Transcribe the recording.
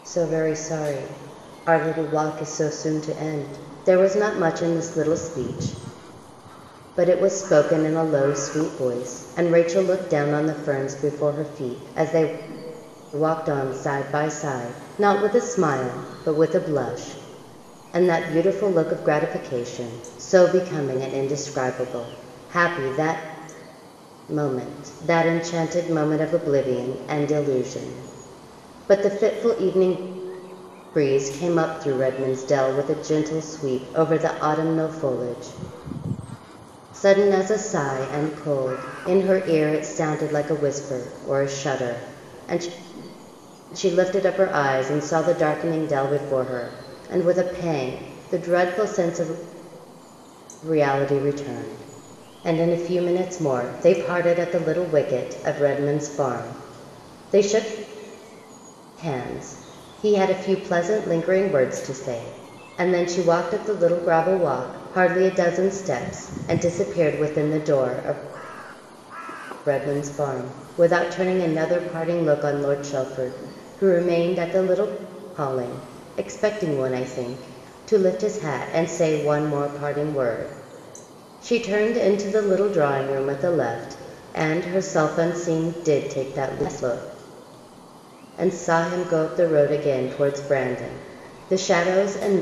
So very sorry. Our little walk is so soon to end. There was not much in this little speech, but it was spoken in a low, sweet voice, and Rachel looked down on the ferns before her feet as they walked on side by side, not with a smile, but with a blush, and that beautiful look of gratification, so becoming and indescribable. Happy that moment, that enchanted moment of oblivion and illusion. But the fitful evening breeze came up through Redmond's Dell with a gentle sweep over the autumnal foliage. Sudden as a sigh and cold, in her ear it sounded like a whisper or a shudder, and she lifted up her eyes and saw the darkening dell before her, and with a pang, the dreadful sense of reality returned. And in a few minutes more, they parted at the little wicket of Redmond's farm. They shook hands. He had a few pleasant, lingering words to say, and then she walked up the little gravel walk, hardly a dozen steps, and disappeared within the door of Redmond's farm, without turning another parting look on Lord Chelford, who remained at the little paling, expecting one, I think, to lift his hat and say one more parting word. She turned into the little drawing-room at the left, and, herself unseen, did take that last look, and saw him go up the road again towards Brandon. The shadows and